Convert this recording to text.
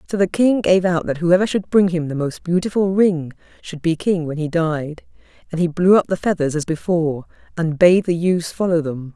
So the king gave out that whoever should bring him the most beautiful ring should be king when he died, and he blew up the feathers as before, and bade the youths follow them.